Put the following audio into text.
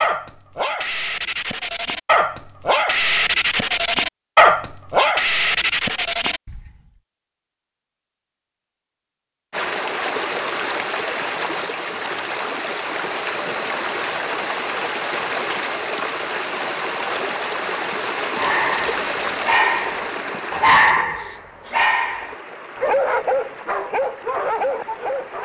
(no speech)